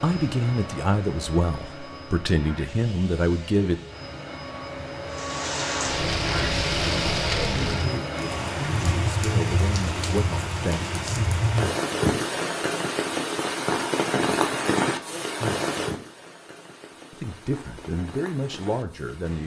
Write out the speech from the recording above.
I began at the eye that was well, pretending to him that I would give it something different and very much larger than the